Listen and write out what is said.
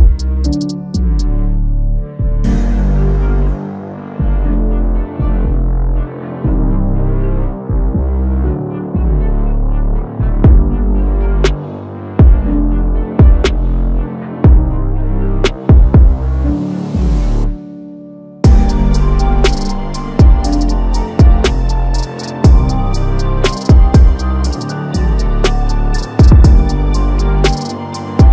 (no speech)